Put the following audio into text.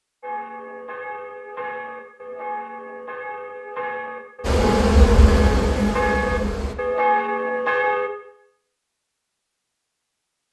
(no speech)